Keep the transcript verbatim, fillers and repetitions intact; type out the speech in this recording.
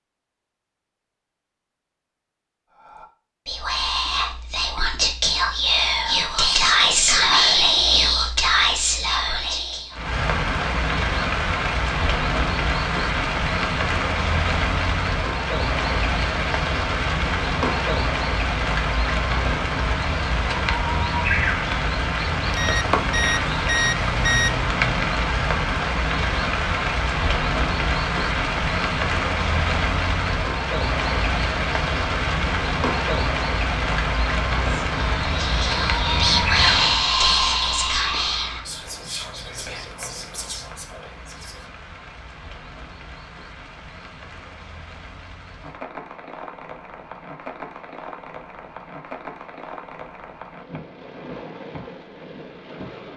Beware, they want to kill you. You will die slowly. You will die slowly.